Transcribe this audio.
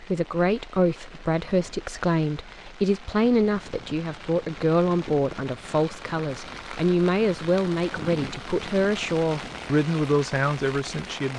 With a great oath, Bradhurst exclaimed, "It is plain enough that you have brought a girl on board under false colours, and you may as well make ready to put her ashore." Ridden with those hounds ever since she had